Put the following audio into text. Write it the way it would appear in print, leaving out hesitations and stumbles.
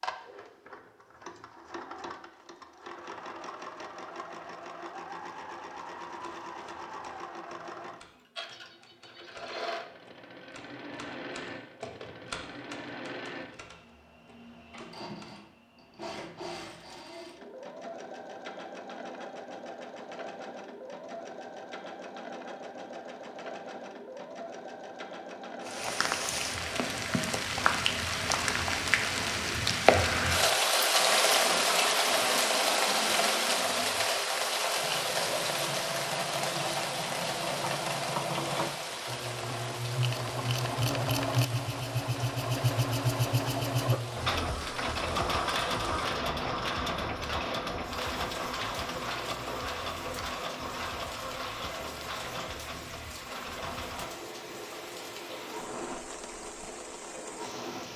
(no speech)